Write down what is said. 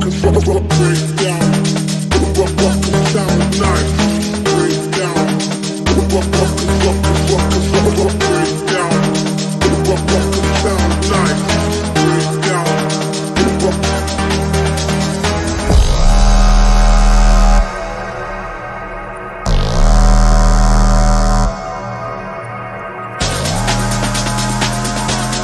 (no speech)